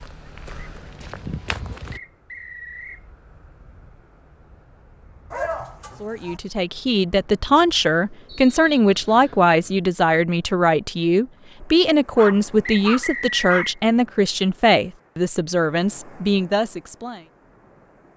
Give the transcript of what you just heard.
Exhort you to take heed that the tonsure, concerning which likewise you desired me to write to you, be in accordance with the use of the church and the Christian faith. This observance being thus explained.